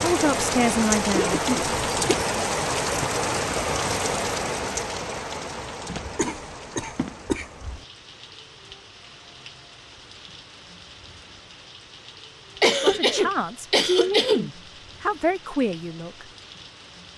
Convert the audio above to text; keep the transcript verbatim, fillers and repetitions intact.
I'll go upstairs and lie down. Not a chance? What do you mean? How very queer you look.